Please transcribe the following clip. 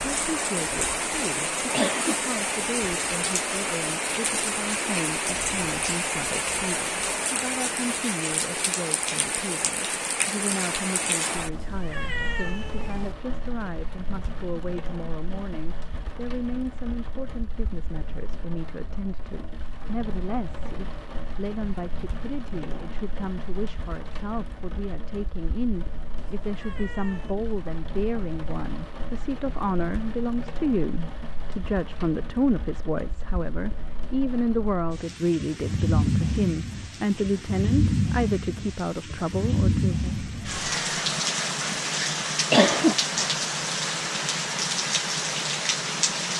associated too to pass the days from his bedroom to the divine home of Kenneth and Sabbath Sabbath. Sabara continued as he rose from the table. He was now permitted to retire, since, if I have just arrived and must go away tomorrow morning, there remain some important business matters for me to attend to. Nevertheless, if, led on by cupidity, it should come to wish for itself what we are taking in, if there should be some bold and daring one, the seat of honor belongs to you. To judge from the tone of his voice, however, even in the world it really did belong to him, and the lieutenant, either to keep out of trouble or to...